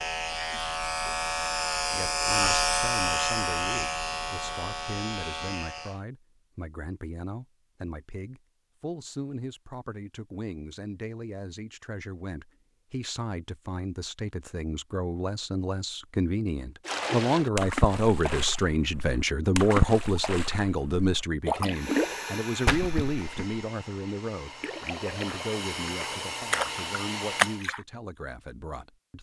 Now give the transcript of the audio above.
Yet I must sell my Sunday week, the spark pin that has been my pride, my grand piano, and my pig. Full soon his property took wings, and daily as each treasure went, he sighed to find the stated things grow less and less convenient. The longer I thought over this strange adventure, the more hopelessly tangled the mystery became, and it was a real relief to meet Arthur in the road and get him to go with me up to the hall to learn what news the telegraph had brought.